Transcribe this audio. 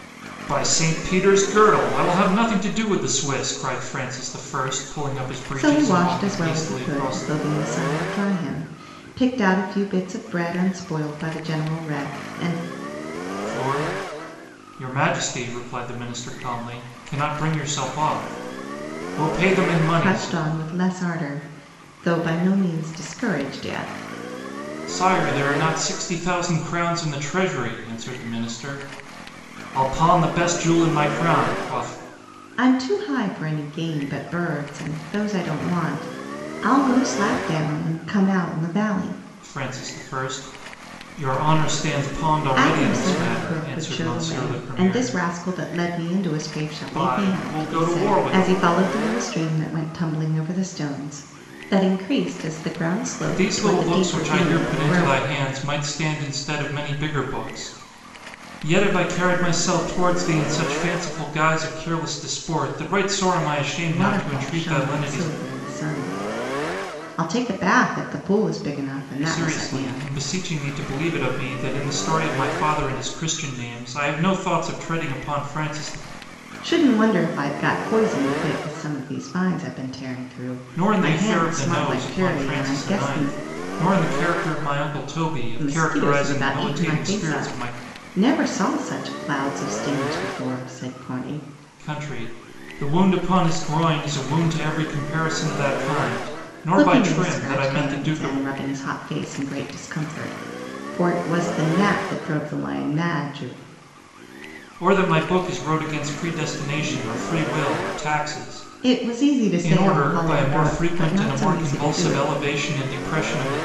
By St. Peter's girdle, I will have nothing to do with the Swiss, cried Francis I, pulling up his breeches. So he washed as well as he could, though the sun would dry him, picked out a few bits of bread unspoiled by the general wreck, and... Your Majesty, replied the minister calmly, cannot bring yourself off. We'll pay them in money. Touched on with less ardor, though by no means discouraged yet. Sire, there are not 60,000 crowns in the treasury, answered the minister. I'll pawn the best jewel in my crown, quoth. I'm too high for any game but birds, and those I don't want. I'll go slap down and come out in the valley. Francis I, your honor stands pawned already in this matter, answered Monsieur le Premier. And this rascal that led me into a scrape shall be hanged, we'll go to war with as he followed the little stream that went tumbling over the stones. That increased as the ground sloped. These little books which I here put into thy hands might stand instead of many bigger books. Yet have I carried myself towards thee in such fanciful guise of careless disport, that right sore am I ashamed not to entreat thy lenity. I'll take a bath if the pool is big enough, and that seriously, in beseeching thee to believe it of me, that in the story of my father and his Christian names, I have no thoughts of treading upon Francis. Shouldn't wonder if I've got poison to pick with some of these vines I've been tearing through. Nor in the affair of the nose upon Francis IX, nor in the character of my Uncle Toby, of characterizing the militating spirits of my... Never saw such clouds of stingers before, said Corny. Country, the wound upon his groin is a wound to every comparison of that kind, nor by trim that I meant the Duke of... rubbing his hot face in great discomfort, for it was the gnat that drove the lion mad, or that my book is wrote against predestination or free will or taxes. It was easy to say in order, by a more frequent and a more convulsive elevation and depression of the